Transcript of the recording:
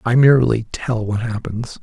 I merely tell what happens.